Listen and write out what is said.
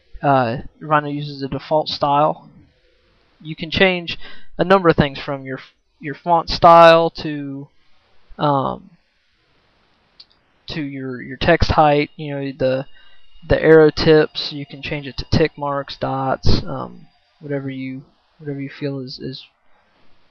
Rhino uses a default style. You can change a number of things from your font style to your text height. You know, the arrow tips. You can change it to tick marks, dots, whatever you feel is